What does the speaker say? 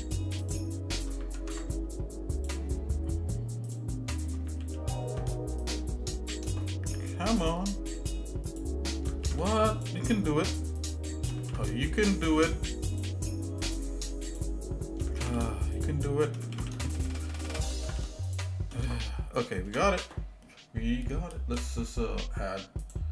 Come on. What? You can do it. Oh, you can do it. You can do it. Okay, we got it. We got it. Let's just add